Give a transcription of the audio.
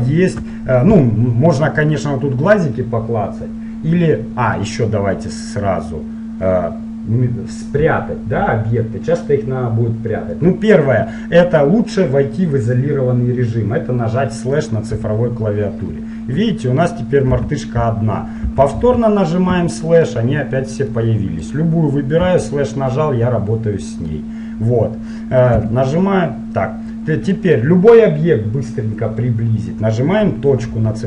Есть, ну, можно, конечно, тут глазики поклацать. Или, еще давайте сразу спрятать, да, объекты. Часто их надо будет прятать. Ну, первое, это лучше войти в изолированный режим. Это нажать слэш на цифровой клавиатуре. Видите, у нас теперь мартышка одна. Повторно нажимаем слэш, они опять все появились. Любую выбираю, слэш нажал, я работаю с ней. Вот. Нажимаем. Так. Теперь любой объект быстренько приблизить. Нажимаем точку на цифровой.